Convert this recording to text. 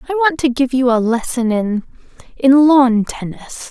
I want to give you a lesson in lawn tennis.